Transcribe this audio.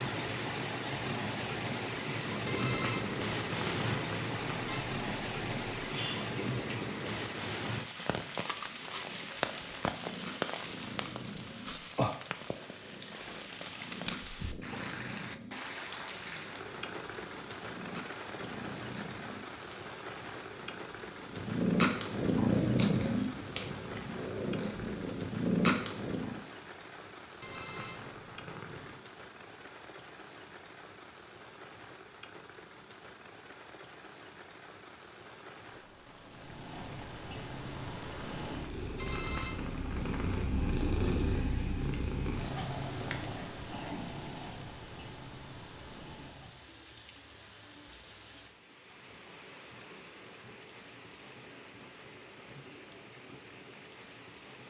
(no speech)